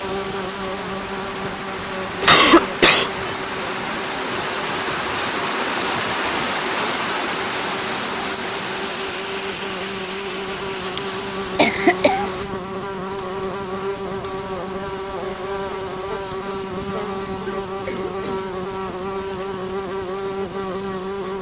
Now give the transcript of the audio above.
(no speech)